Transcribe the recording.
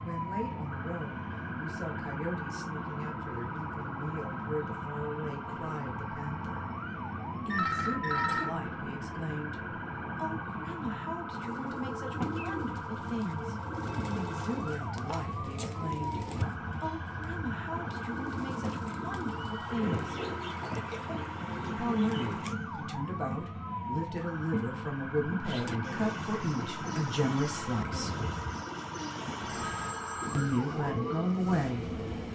When late on the road, we saw coyotes sneaking out for their evening meal and heard the faraway cry of the panther. In exuberant delight, we exclaimed, "Oh, Grandma, how did you learn to make such wonderful things?" In exuberant delight, we exclaimed, "Oh, Grandma, how did you learn to make such wonderful things?" How learned? He turned about, lifted a liver from a wooden peg, and cut for each a generous slice. We knew that in going away,